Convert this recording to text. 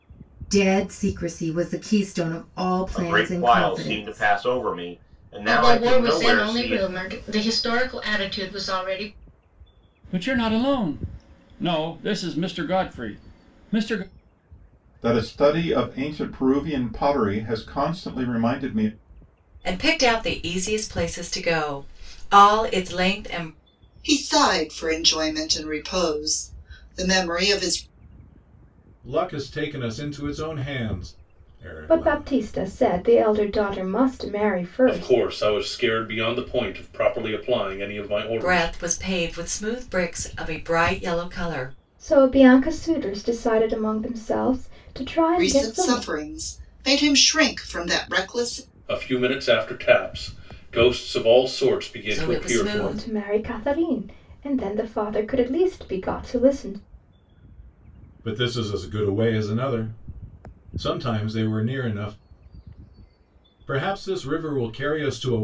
Dead secrecy was the keystone of all plans and confidence. A great while seemed to pass over me, and now I can nowhere see it. The historical attitude was already... But you're not alone. No, this is Mr. Godfrey. That a study of ancient Peruvian pottery has constantly reminded me... And picked out the easiest places to go. All its length and... He sighed for enjoyment and repose. The memory of his... Luck has taken us into its own hands. But Baptista said the elder daughter must marry first. Of course, I was scared beyond the point of properly applying any of my orders. Breadth was paved with smooth bricks of a bright yellow color. So Bianca's suitors decided among themselves to try and get some... Recent sufferings made him shrink from that reckless... A few minutes after taps, ghosts of all sorts began to appear for him. To marry Catherine, and then the father could at least be got to listen. But this is as good a way as another. Sometimes they were near enough. Perhaps this river will carry us to a